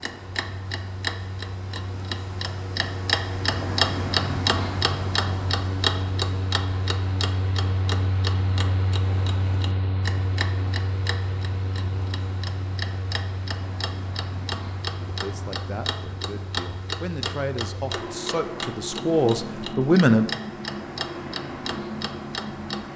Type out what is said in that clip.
Just like that for a good deal. When the traders offered soap to the squaws, the women